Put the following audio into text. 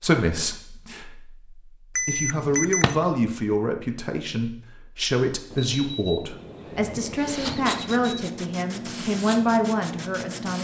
So miss, if you have a real value for your reputation, show it as you ought. As distress and facts relative to him came one by one to her astonished